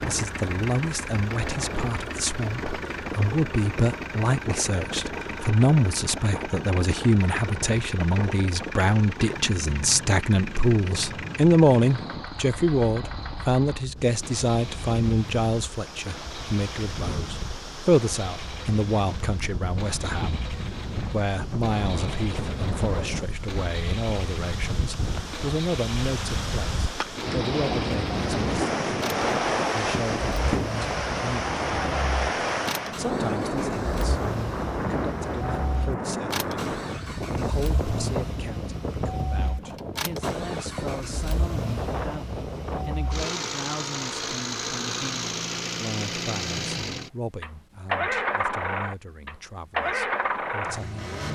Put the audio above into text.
This is the lowest and wettest part of the swamp, and would be but lightly searched, for none would suspect that there was a human habitation among these brown ditches and stagnant pools. In the morning, Geoffrey Ward found that his guest desired to find one Giles Fletcher, maker of bows, further south in the wild country around Westerham, where miles of heath and forest stretched away in all directions, was another noted place where the robber babies and sheltered. Sometimes these hunts conducted in that wholesale way, and the whole of Surrey County would come about. His lass fell sullenly about in a great drowsiness came from him. Large bands robbing and often murdering travellers.